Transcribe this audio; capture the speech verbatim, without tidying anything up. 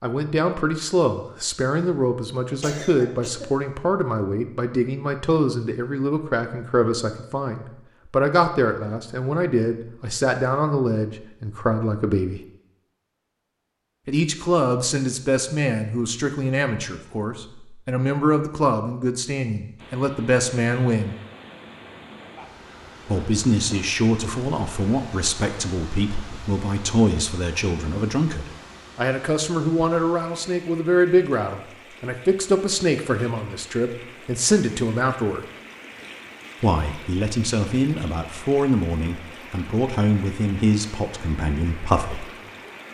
I went down pretty slow, sparing the rope as much as I could by supporting part of my weight by digging my toes into every little crack and crevice I could find. But I got there at last, and when I did, I sat down on the ledge and cried like a baby. At each club sent its best man, who was strictly an amateur, of course, and a member of the club in good standing, and let the best man win. Well, business is sure to fall off, for what respectable people will buy toys for their children of a drunkard? I had a customer who wanted a rattlesnake with a very big rattle, and I fixed up a snake for him on this trip and sent it to him afterward. Why, he let himself in about four in the morning and brought home with him his pot companion, Puffy.